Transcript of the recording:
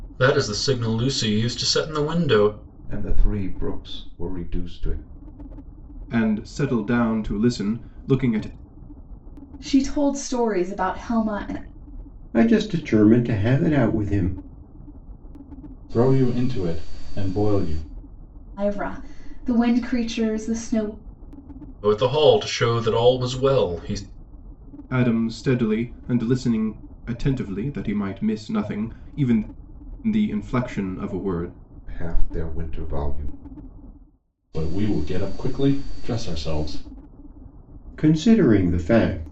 That is the signal Lucy used to set in the window. And the 3 brooks were reduced to it. And settled down to listen, looking at it. She told stories about Helma and... I just determined to have it out with him. Throw you into it and boil you. Ivra, the wind creatures, the snow... Go at the hall to show that all was well. Adam steadily and listening attentively that he might miss nothing, even the inflection of a word. Half their winter volume. But we will get up quickly, dress ourselves. Considering the fact